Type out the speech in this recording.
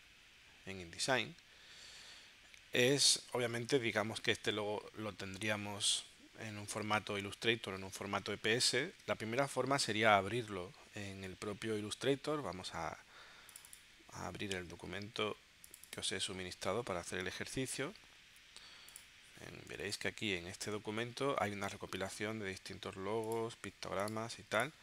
en InDesign es, obviamente, digamos que este logo lo tendríamos en un formato Illustrator, en un formato EPS. La primera forma sería abrirlo en el propio Illustrator. Vamos a abrir el documento que os he suministrado para hacer el ejercicio. Veréis que aquí en este documento hay una recopilación de distintos logos, pictogramas y tal.